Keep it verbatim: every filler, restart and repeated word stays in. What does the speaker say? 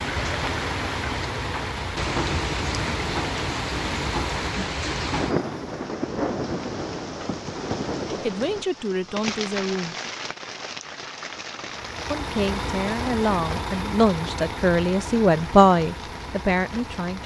Adventure to return to the room. One king turned along and lunged at Curly as he went by, apparently trying to